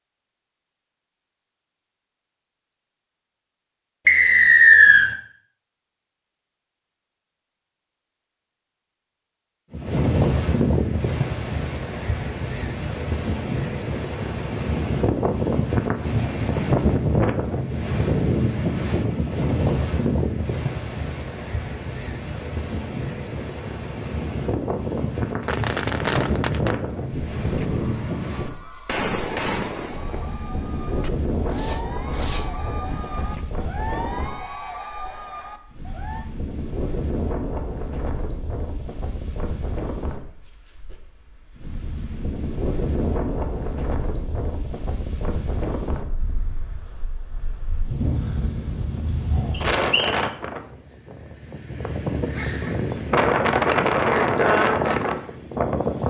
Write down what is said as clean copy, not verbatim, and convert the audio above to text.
(no speech)